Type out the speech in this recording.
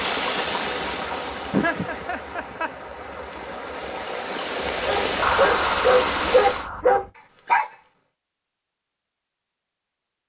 (no speech)